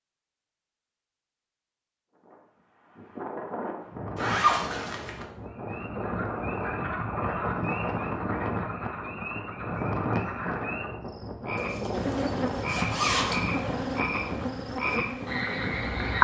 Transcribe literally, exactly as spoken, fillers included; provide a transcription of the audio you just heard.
(no speech)